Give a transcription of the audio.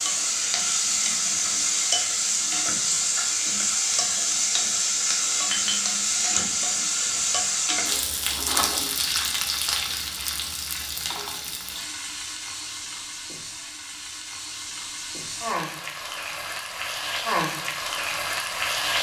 (no speech)